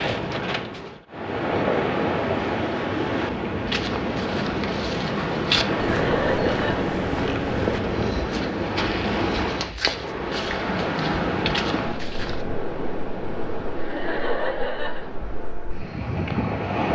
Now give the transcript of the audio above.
(no speech)